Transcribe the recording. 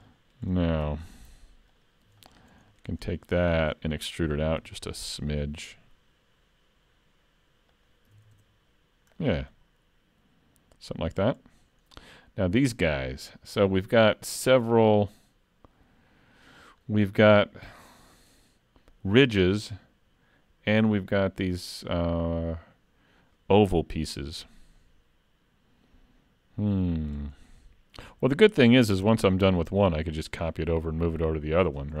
Now, I can take that and extrude it out just a smidge. Yeah. Something like that. Now these guys. So we've got several... We've got ridges, and we've got these oval pieces. Well, the good thing is once I'm done with one, I could just copy it over and move it over to the other one,